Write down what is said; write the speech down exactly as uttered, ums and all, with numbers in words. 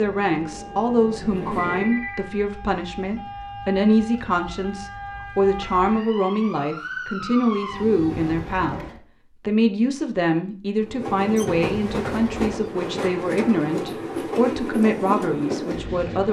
their ranks all those whom crime, the fear of punishment, an uneasy conscience, or the charm of a roaming life continually threw in their path. They made use of them either to find their way into countries of which they were ignorant, or to commit robberies which would otherwise